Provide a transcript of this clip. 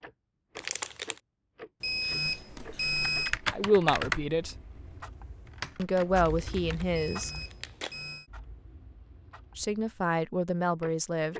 I will not repeat it. Go well with he and his. Signified where the Melburys lived.